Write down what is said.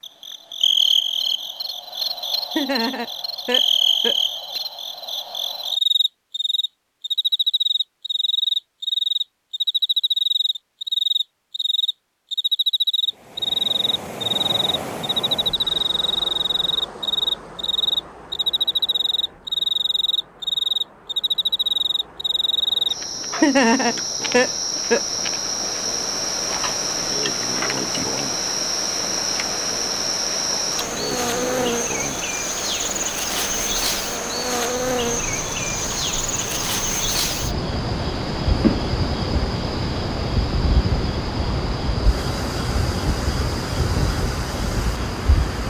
(no speech)